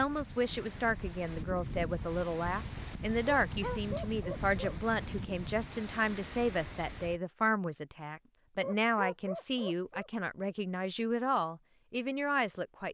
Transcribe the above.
"I almost wish it was dark again," the girl said with a little laugh. "In the dark, you seem to me the Sergeant Blunt who came just in time to save us that day the farm was attacked. But now I can see you, I cannot recognize you at all. Even your eyes look quite